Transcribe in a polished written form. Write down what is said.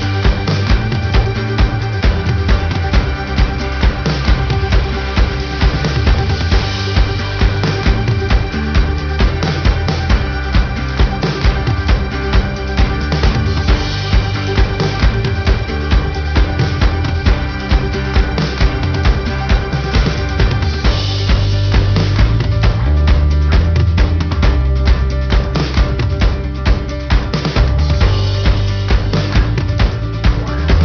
(no speech)